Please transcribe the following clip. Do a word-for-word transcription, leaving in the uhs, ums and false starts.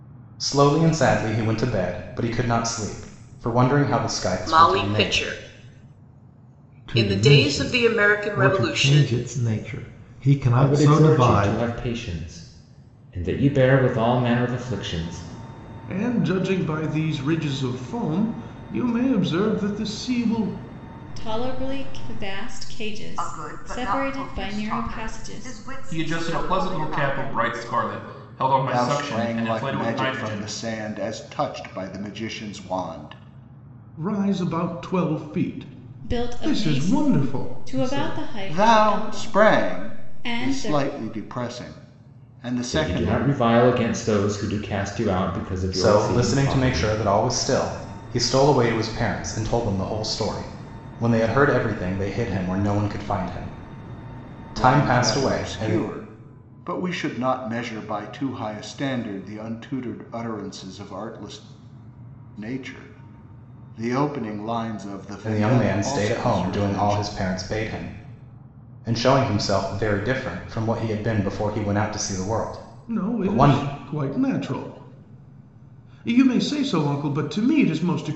Slowly and sadly he went to bed, but he could not sleep, for wondering how the scythes Molly would be made. Pitcher. In the days of the American Revolution, change its nature. He cannot so divide. You to have patience, and that you bear with all manner of afflictions. And judging by these ridges of foam, you may observe that the sea will tolerably vast cages, good, separated by narrow passages. He adjusted a pleasant little cap of bright scarlet, held on by now suction and inflated like with nitrogen from the sand as touched by the magician's wand. Rise about twelve feet. Built of this is wonderful. To about the height. Thou sprang and is slightly depressing. And the second. You do not revile against those who do cast you out because of your. So, listening to make sure that all was still, he stole away to his parents and told them the whole story. When they had heard everything, they hid him where no one could find him. Time passed away, and but we should not measure by too high a standard the untutored utterances of artless nature. The opening lines of the and the young man stayed at home doing all his parents bade him, and showing himself very different from what he had been before he went out to see the world. No, it but is one... quite natural. You may say so, Uncle, but to me it is most